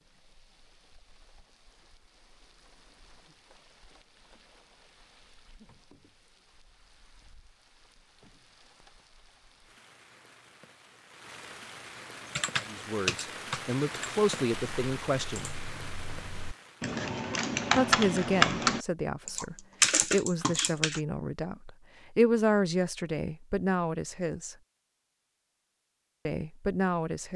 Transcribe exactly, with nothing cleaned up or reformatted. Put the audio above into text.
Words and looked closely at the thing in question. That's his again, said the officer. It was the Shevardino Redoubt. It was ours yesterday, but now it is his. But now it is his.